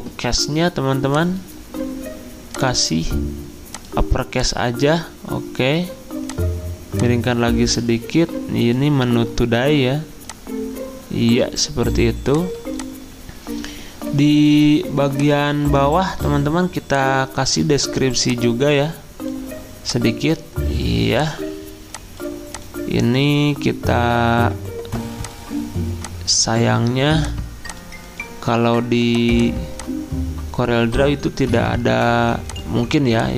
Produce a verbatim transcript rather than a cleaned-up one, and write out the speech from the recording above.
case-nya teman-teman kasih uppercase aja. Oke, miringkan lagi sedikit. Ini menu today ya. Iya, seperti itu. Di bagian bawah teman-teman kita kasih deskripsi juga ya, sedikit. Iya, ini kita sayangnya kalau di CorelDRAW itu tidak ada, mungkin ya